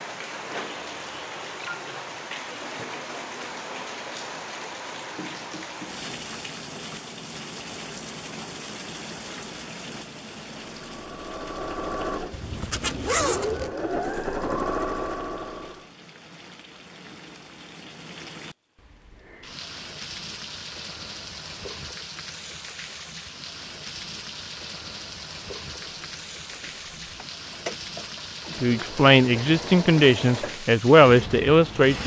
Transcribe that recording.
To explain existing conditions as well as to illustrate